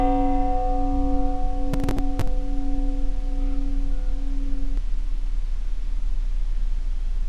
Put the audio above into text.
(no speech)